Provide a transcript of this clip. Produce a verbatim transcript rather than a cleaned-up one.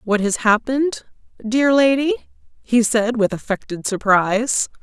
"What has happened, dear lady?" he said with affected surprise.